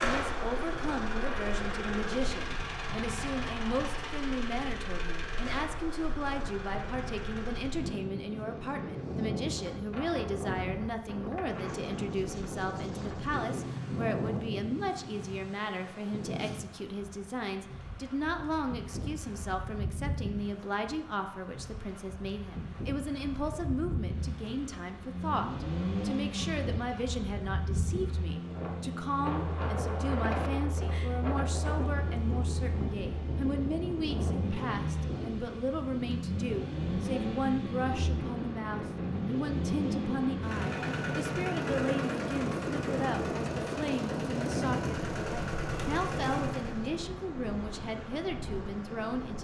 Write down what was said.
He has overcome with aversion to the magician, and assume a most friendly manner toward him, and ask him to oblige you by partaking of an entertainment in your apartment. The magician, who really desired nothing more than to introduce himself into the palace, where it would be a much easier matter for him to execute his designs, did not long excuse himself from accepting the obliging offer which the princess made him. It was an impulsive movement to gain time for thought, to make sure that my vision had not deceived me, to calm and subdue my fancy for a more sober and more certain game. And when many weeks had passed, and but little remained to do, save one brush upon the mouth, and one tint upon the eye, the spirit of the lady again flickered up as the flame within the socket of the light. Now fell within a niche of the room which had hitherto been thrown into